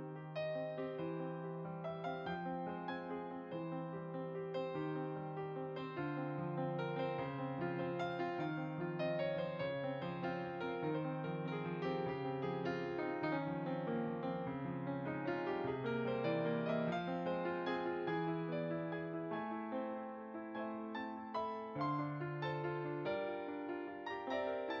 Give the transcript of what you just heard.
(no speech)